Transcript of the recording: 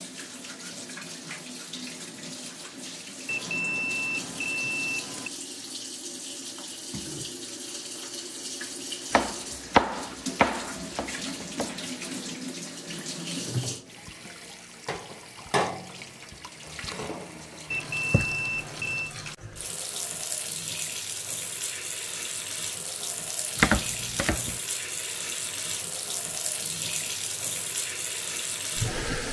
(no speech)